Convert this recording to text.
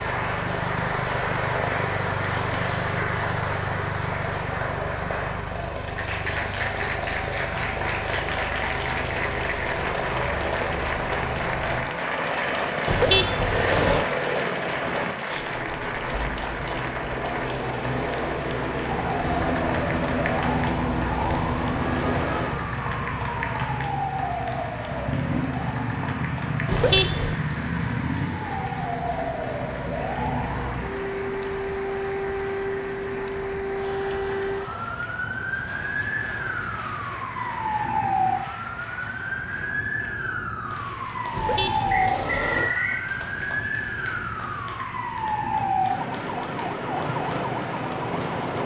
(no speech)